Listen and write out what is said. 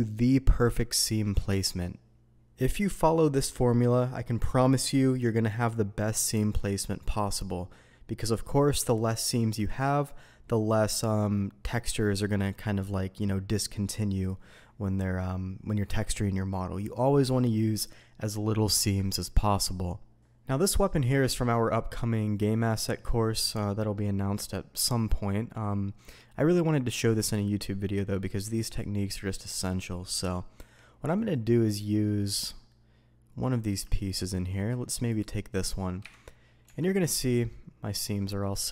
the perfect seam placement. If you follow this formula, I can promise you you're going to have the best seam placement possible, because of course the less seams you have, the less textures are going to kind of like, discontinue when they're when you're texturing your model. You always want to use as little seams as possible. Now this weapon here is from our upcoming game asset course that'll be announced at some point. I really wanted to show this in a YouTube video though, because these techniques are just essential. So what I'm going to do is use one of these pieces in here. Let's maybe take this one. And you're going to see my seams are all set.